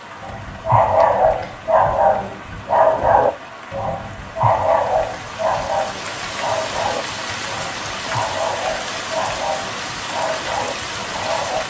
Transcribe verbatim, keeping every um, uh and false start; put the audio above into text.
(no speech)